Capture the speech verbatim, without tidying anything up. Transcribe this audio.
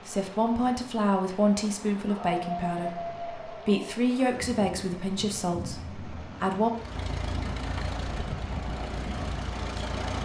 Sift one pint of flour with one teaspoonful of baking powder. Beat three yolks of eggs with a pinch of salt. Add one